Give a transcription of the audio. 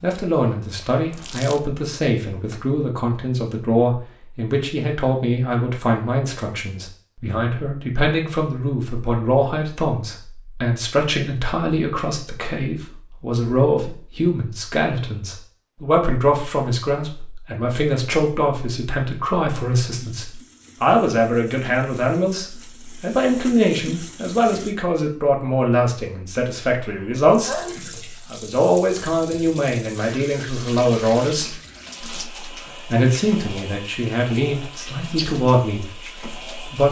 Left alone in the study, I opened the safe and withdrew the contents of the drawer in which he had told me I would find my instructions. Behind her, depending from the roof upon rawhide thongs, and stretching entirely across the cave, was a row of human skeletons. The weapon dropped from his grasp, and my fingers choked off his attempted cry for assistance. I was ever a good hand with animals, and by inclination, as well as because it brought more lasting and satisfactory results, I was always kind and humane in my dealings with the lower orders. And it seemed to me that she had leaned slightly toward me, but